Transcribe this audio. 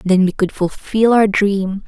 then we could fulfill our dream